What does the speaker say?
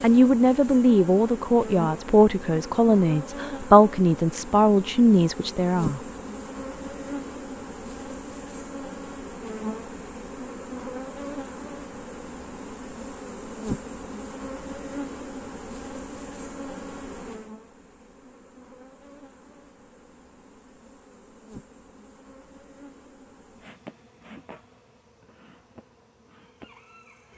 and you would never believe all the courtyards, porticos, colonnades, balconies, and spiral chimneys which there are.